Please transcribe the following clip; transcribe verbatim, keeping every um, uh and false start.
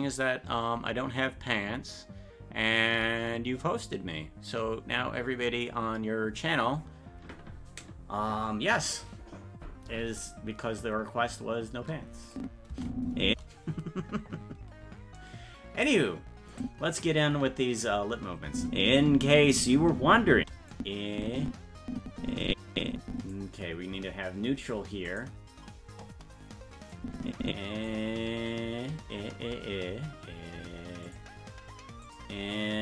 is that um, I don't have pants, and you've hosted me. So now everybody on your channel, um, yes, is because the request was no pants. Anywho, let's get in with these uh, lip movements. In case you were wondering. Eh, eh, eh. Okay, we need to have neutral here. Eh, eh, eh, eh, eh. And